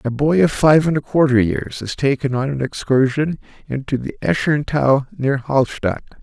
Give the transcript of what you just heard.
A boy of 5 1/4 years is taken on an excursion into the Escherntal near Hallstatt.